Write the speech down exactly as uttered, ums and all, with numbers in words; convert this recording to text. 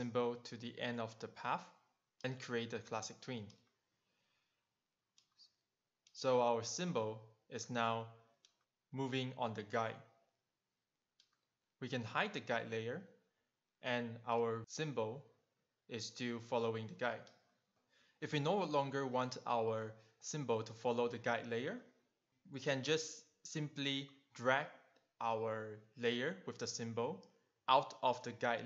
symbol to the end of the path and create a classic tween. So our symbol is now moving on the guide. We can hide the guide layer and our symbol is still following the guide. If we no longer want our symbol to follow the guide layer, we can just simply drag our layer with the symbol out of the guide